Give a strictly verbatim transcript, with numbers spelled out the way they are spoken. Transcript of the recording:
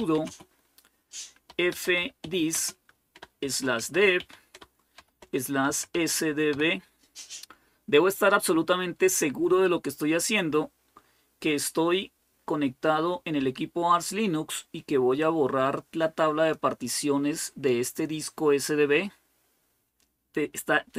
sudo fdis slash dev slash sdb. Debo estar absolutamente seguro de lo que estoy haciendo, que estoy conectado en el equipo Arch Linux y que voy a borrar la tabla de particiones de este disco S D B. Está,